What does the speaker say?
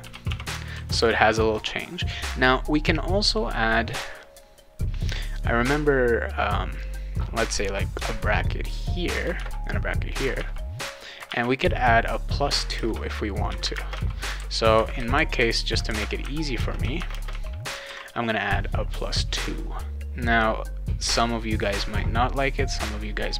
So it has a little change. Now we can also add, I remember, let's say like a bracket here and a bracket here, and we could add a +2 if we want to. So in my case, just to make it easy for me, I'm gonna add a +2. Now some of you guys might not like it, some of you guys